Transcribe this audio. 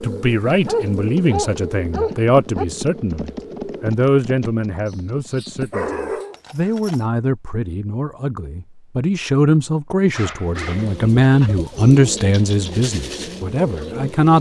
To be right in believing such a thing, they ought to be certain of it. And those gentlemen have no such certainty. They were neither pretty nor ugly, but he showed himself gracious towards them like a man who understands his business. Whatever, I cannot